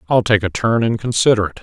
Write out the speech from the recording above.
I'll take a turn and consider it.